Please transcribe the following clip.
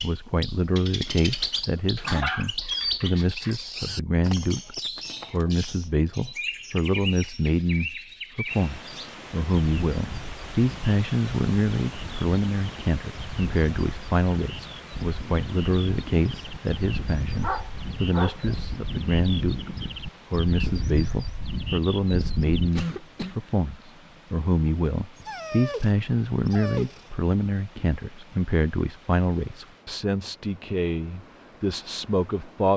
It was quite literally the case that his fancy for the mistress of the Grand Duke, or Mrs. Basil, or little Miss Maiden, or Florence, or whom you will, these passions were merely preliminary canters compared to his final race. It was quite literally the case that his passion for the mistress of the Grand Duke, or Mrs. Basil, or little Miss Maiden, or Florence, or whom you will, these passions were merely preliminary canters compared to his final race. Sense decay, this smoke of thought